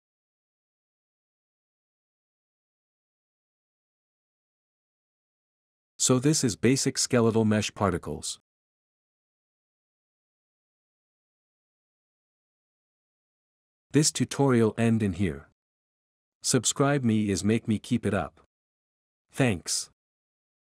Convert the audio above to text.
So this is basic skeletal mesh particles. This tutorial end in here. Subscribe me is make me keep it up. Thanks.